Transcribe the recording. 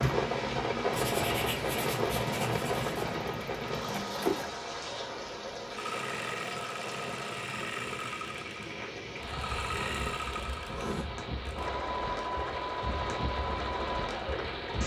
(no speech)